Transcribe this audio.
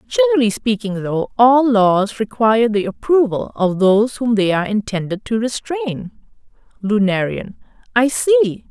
Generally speaking, though, all laws require the approval of those whom they are intended to restrain. Lunarian: I see.